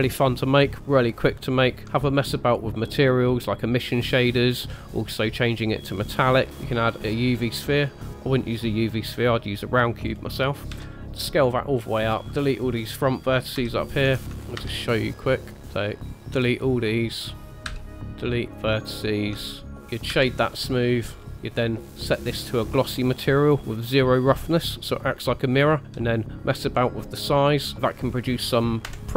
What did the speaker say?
Really fun to make, really quick to make. Have a mess about with materials like emission shaders, also changing it to metallic. You can add a UV sphere. I wouldn't use a UV sphere, I'd use a round cube myself. Scale that all the way up, delete all these front vertices up here. I'll just show you quick. So delete all these, delete vertices. You'd shade that smooth. You'd then set this to a glossy material with 0 roughness, so it acts like a mirror, and then mess about with the size. That can produce some